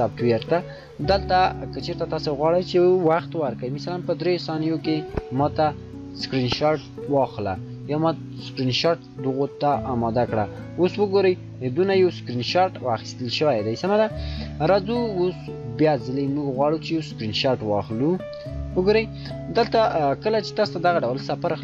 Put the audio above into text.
سافټویر ته. دلته که چېرته تاسو غواړئ چې وخت ورکړئ، مثلا په 3 ثانیو کې ماته سکرین شاټ واخله یا ما سکرین شاټ دغو ته آماده کړه. اوس وګورئ دونه یو سکرین شاټ واخیستل شوی دی. سمه ده، راځو اوس بیا ځلې موږ غواړو چې یو سکرین شاټ واخلو. وګورئ دلته کله چې تاسو دغه ډول سفر